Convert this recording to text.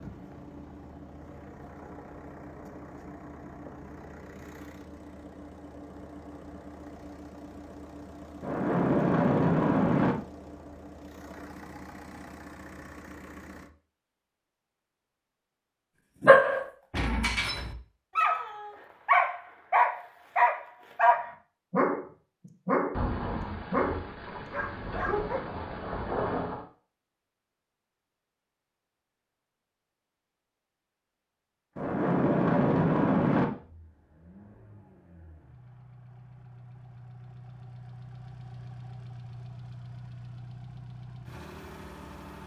(no speech)